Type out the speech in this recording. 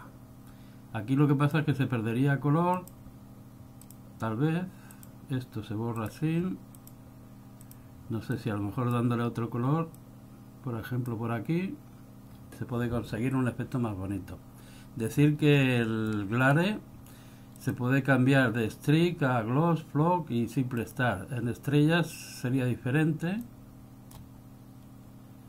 Aquí lo que pasa es que se perdería color, tal vez. Esto se borra así. No sé si a lo mejor dándole otro color, por ejemplo por aquí, se puede conseguir un efecto más bonito. Decir que el glare se puede cambiar de streak a gloss, flock y simple star. En estrellas sería diferente.